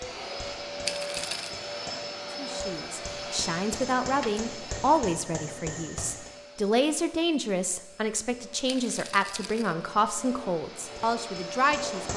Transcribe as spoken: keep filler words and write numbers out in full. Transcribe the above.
Shines without rubbing, always ready for use. Delays are dangerous. Unexpected changes are apt to bring on coughs and colds. Polish with a dry cheese.